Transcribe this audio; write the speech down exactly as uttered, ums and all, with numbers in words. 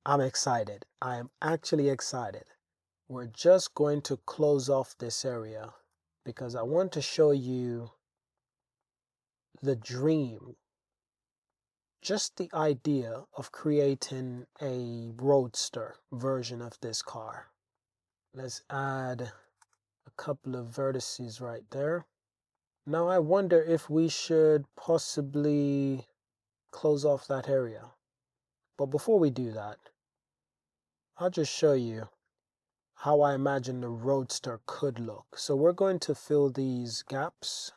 I'm excited. I am actually excited. We're just going to close off this area because I want to show you the dream, just the idea of creating a roadster version of this car. Let's add a couple of vertices right there. Now I wonder if we should possibly close off that area. But before we do that, I'll just show you how I imagine the roadster could look. So we're going to fill these gaps